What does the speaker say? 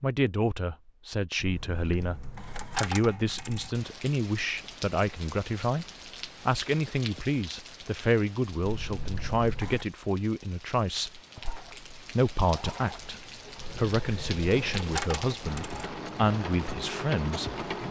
"My dear daughter," said she to Helena, "have you at this instant any wish that I can gratify? Ask anything you please, the Fairy Goodwill shall contrive to get it for you in a trice." No part to act. Her reconciliation with her husband, and with his friends,